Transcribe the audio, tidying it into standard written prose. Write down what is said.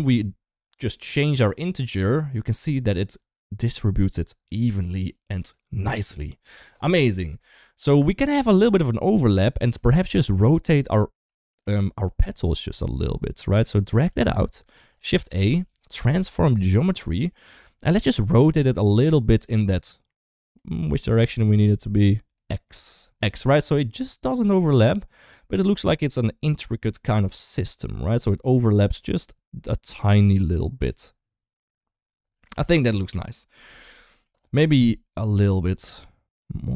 We just change our integer, you can see that it distributes it evenly and nicely. Amazing. So we can have a little bit of an overlap and perhaps just rotate our petals just a little bit, right? So drag that out, Shift A, transform geometry, and let's just rotate it a little bit in that, which direction we need it to be? X, right? So it just doesn't overlap, but it looks like it's an intricate kind of system, right? So it overlaps just a tiny little bit. I think that looks nice. Maybe a little bit more.